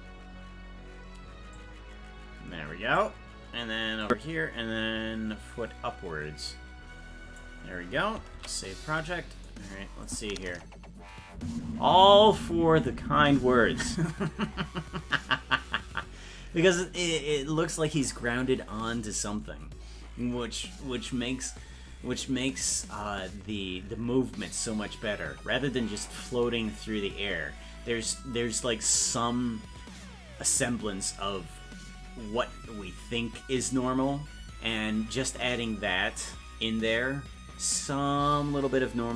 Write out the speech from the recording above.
There we go. And then over here, and then foot upwards. There we go. Save project. Alright, let's see here. All for the kind words. Because it looks like he's grounded onto something, which makes the movement so much better, rather than just floating through the air. There's like some semblance of what we think is normal, and just adding that in there, some little bit of normal